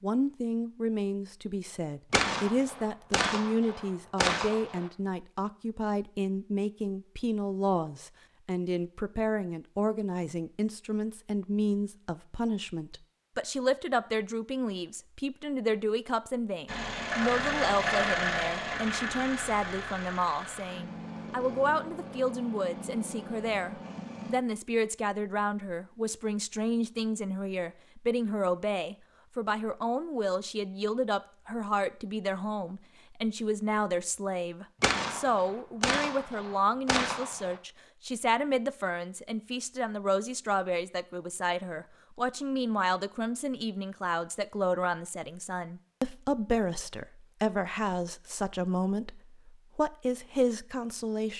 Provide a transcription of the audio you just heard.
One thing remains to be said. It is that the communities are day and night occupied in making penal laws and in preparing and organizing instruments and means of punishment. But she lifted up their drooping leaves, peeped into their dewy cups in vain. No little elf lay hidden there, and she turned sadly from them all, saying, "I will go out into the fields and woods and seek her there." Then the spirits gathered round her, whispering strange things in her ear, bidding her obey, for by her own will she had yielded up her heart to be their home, and she was now their slave. So, weary with her long and useless search, she sat amid the ferns and feasted on the rosy strawberries that grew beside her, watching meanwhile the crimson evening clouds that glowed around the setting sun. If a barrister ever has such a moment, what is his consolation?